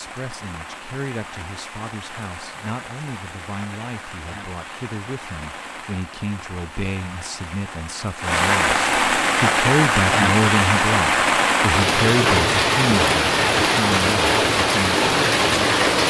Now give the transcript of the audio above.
express image carried up to his Father's house not only the divine life he had brought hither with him when he came to obey and submit and suffer laws, he carried back more than he brought, for he carried back the human life, the human life, the human life.